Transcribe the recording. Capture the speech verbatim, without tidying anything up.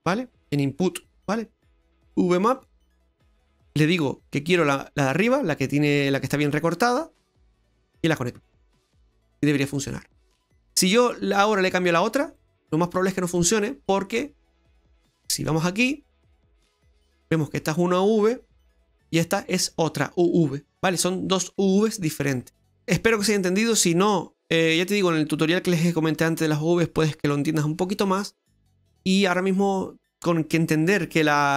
¿vale? En input, ¿vale? vmap, le digo que quiero la, la de arriba, la que tiene, la que está bien recortada, y la conecto. Y debería funcionar. Si yo ahora le cambio a la otra, lo más probable es que no funcione, porque si vamos aquí, vemos que esta es una U V y esta es otra U V, ¿vale? Son dos U Vs diferentes. Espero que se haya entendido. Si no, eh, ya te digo, en el tutorial que les comenté antes de las U Vs, puedes que lo entiendas un poquito más. Y ahora mismo, con que entender que la